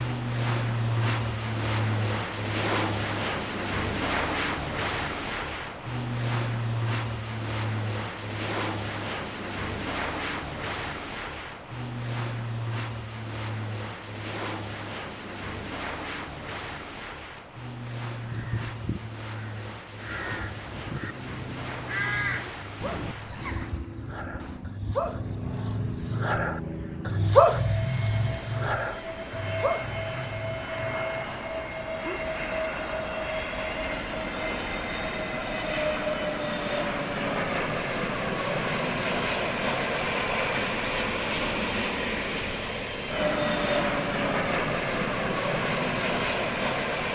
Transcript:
(no speech)